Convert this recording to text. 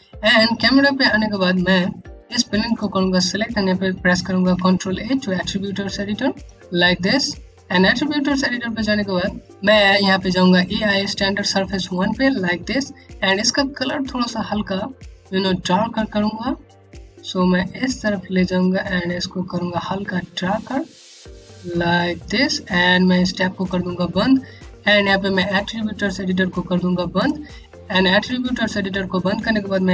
And camera पे आने के बाद मैं इस प्लेन को करूँगा सेलेक्ट एंड यहाँ पे प्रेस करूँगा Ctrl+A to एट्रीब्यूटर्स editor like this. And एट्रीब्यूटर्स editor पे जाने के बाद मैं यहाँ पे जाऊँगा AI स्टैंडर्ड सरफेस 1 पे लाइक दिस। एंड इसका कलर थोड़ा सा हल्का डार्कर करूँगा। सो मैं इस तरफ ले जाऊँगा एंड इसको करूँगा हल्का डार्कर लाइक दिस। एंड मैं इस टैब को कर दूँगा बंद। एंड यहाँ पे मैं एट्रीब्यूटर्स एडिटर को कर दूँगा बंद। एंड एट्रीब्यूटर्स एडिटर को बंद करने के बाद मैं